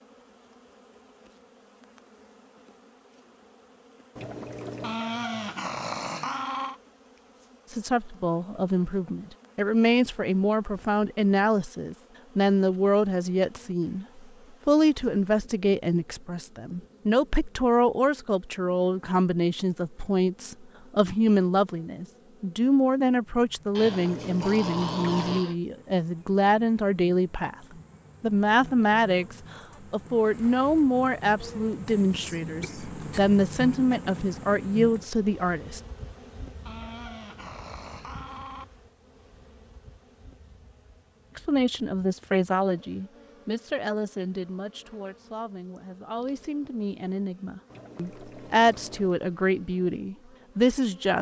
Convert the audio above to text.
Susceptible of improvement. It remains for a more profound analysis than the world has yet seen, fully to investigate and express them. No pictorial or sculptural combinations of points of human loveliness do more than approach the living and breathing human beauty as it gladdens our daily path. The mathematics afford no more absolute demonstrators than the sentiment of his art yields to the artist. Explanation of this phraseology, Mr. Ellison did much towards solving what has always seemed to me an enigma. Adds to it a great beauty. This is just